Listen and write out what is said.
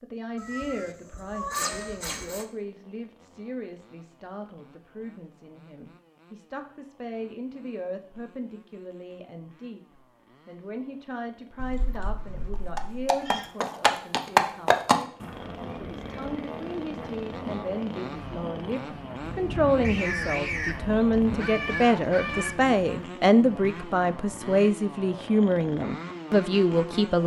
But the idea of the price of living at the Orgreaves lived seriously startled the prudence in him. He stuck the spade into the earth perpendicularly and deep, and when he tried to prise it up and it would not yield, he put it open to his half put his tongue between his teeth and then bit his lower lip, controlling himself, determined to get the better of the spade and the brick by persuasively humouring them. Of you will keep a